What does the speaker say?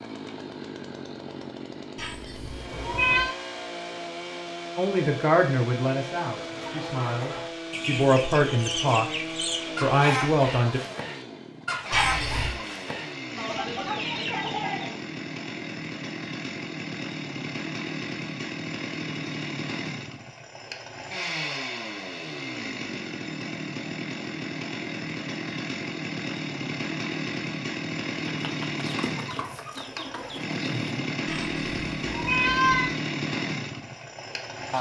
Only the gardener would let us out. She smiled. She bore a part in the talk. Her eyes dwelt on...